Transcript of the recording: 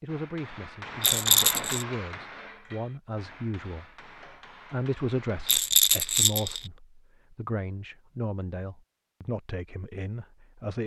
It was a brief message containing but 3 words, one as usual, and it was addressed Esther Mawson, The Grange, Normandale. Did not take him in, as the